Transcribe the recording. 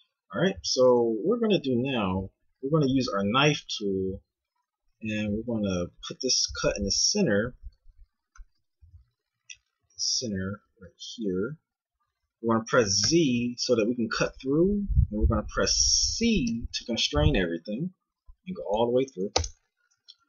Alright, so what we're going to do now, we're going to use our knife tool, and we're going to put this cut in the center right here. We're going to press Z so that we can cut through, and we're going to press C to constrain everything and go all the way through.